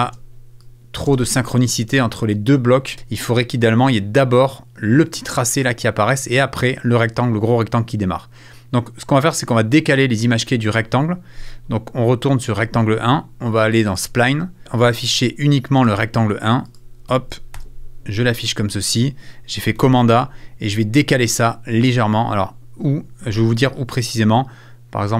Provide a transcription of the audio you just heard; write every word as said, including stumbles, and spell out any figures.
trop de synchronicité entre les deux blocs. Il faudrait qu'idéalement il y ait d'abord le petit tracé là qui apparaisse et après le rectangle, le gros rectangle qui démarre. Donc ce qu'on va faire, c'est qu'on va décaler les images clés du rectangle. Donc on retourne sur rectangle un, on va aller dans Spline, on va afficher uniquement le rectangle un, hop, je l'affiche comme ceci, j'ai fait commande A et je vais décaler ça légèrement. Alors où, je vais vous dire où précisément, par exemple